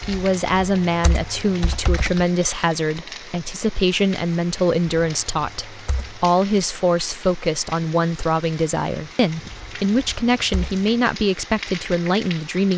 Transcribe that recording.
He was as a man attuned to a tremendous hazard, anticipation and mental endurance taut. All his force focused on one throbbing desire, in which connection he may not be expected to enlighten the dreaming